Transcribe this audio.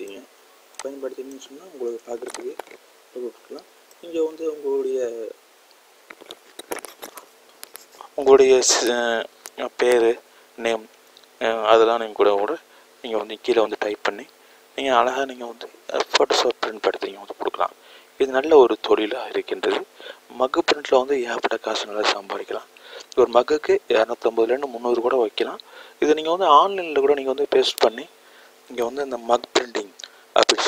பயன்படுத்திங்கன்னு சொன்னால் உங்களுக்கு பார்க்குறதுக்கு ரொம்ப பார்க்கலாம். இங்கே வந்து உங்களுடைய பேர் நேம் அதெல்லாம் நீங்கள் கூட நீங்கள் வந்து கீழே வந்து டைப் பண்ணி நீங்கள் அழகாக நீங்கள் வந்து ஃபோட்டோஷாப் பிரிண்ட் படுத்தி நீங்கள் வந்து கொடுக்கலாம். இது நல்ல ஒரு தொழிலாக இருக்கின்றது. மக்கு பிரிண்டில் வந்து ஏகப்பட்ட காசு நல்லா சம்பாதிக்கலாம். ஒரு மக்குக்கு 250லேருந்து 300 கூட வைக்கலாம். இதை நீங்கள் வந்து ஆன்லைனில் கூட நீங்கள் வந்து பேஸ்ட் பண்ணி இங்கே வந்து இந்த மக் பிரிண்டிங் அப்படி